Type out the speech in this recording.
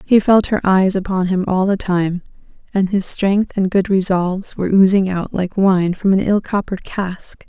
He felt her eyes upon him all the time, and his strength and good resolves were oozing out like wine from an ill-coppered cask.